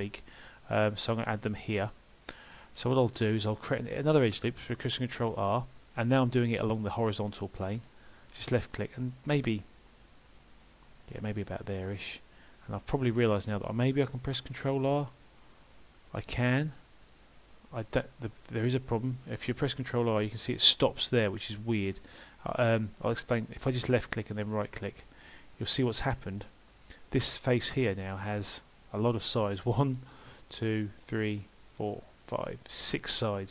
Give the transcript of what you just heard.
big, so I'm going to add them here. So what I'll do is I'll create another edge loop, so pressing Control R, and now I'm doing it along the horizontal plane. Just left click and maybe about there-ish. And I've probably realised now that maybe I can press Control R. I can. There is a problem. If you press Control R, you can see it stops there, which is weird. I'll explain. If I just left click and then right click, you'll see what's happened. This face here now has a lot of sides. 1, 2, 3, 4, 5, 6 sides.